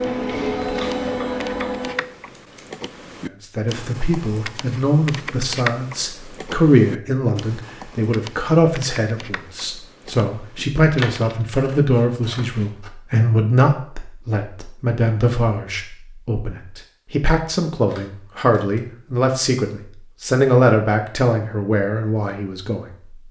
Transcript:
That if the people had known of Basad's career in London, they would have cut off his head at once. So she planted herself in front of the door of Lucy's room and would not let Madame Defarge open it. He packed some clothing, hurriedly, and left secretly, sending a letter back telling her where and why he was going.